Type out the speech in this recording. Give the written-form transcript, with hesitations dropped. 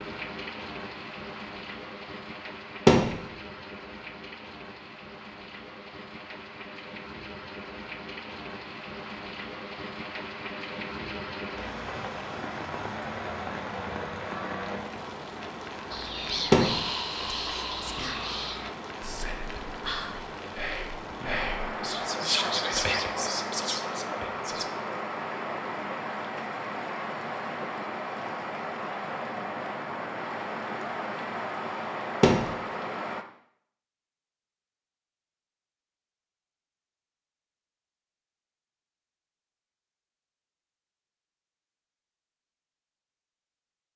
(no speech)